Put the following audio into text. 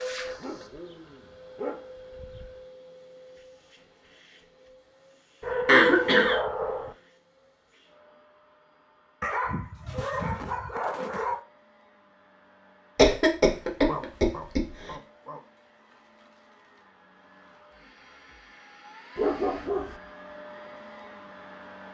(no speech)